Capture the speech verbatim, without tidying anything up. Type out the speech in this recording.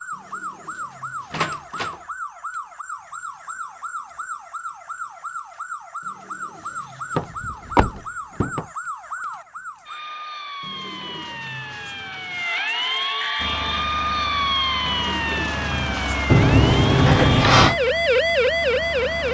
(no speech)